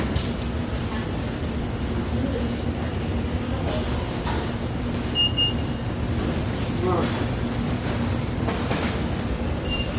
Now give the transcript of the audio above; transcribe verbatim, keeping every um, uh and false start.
(no speech)